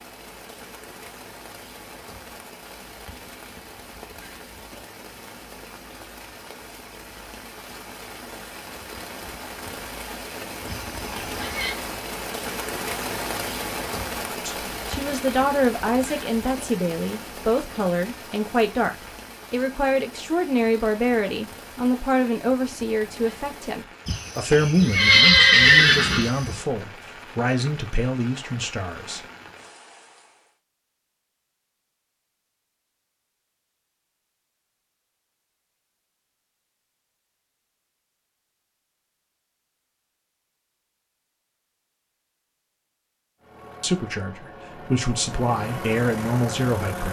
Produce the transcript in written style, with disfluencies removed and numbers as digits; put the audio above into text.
She was the daughter of Isaac and Betsy Bailey, both colored and quite dark. It required extraordinary barbarity on the part of an overseer to affect him. A fair moon now, just beyond the full, rising to pale the eastern stars. Supercharger, which would supply air at normal zero height pressure.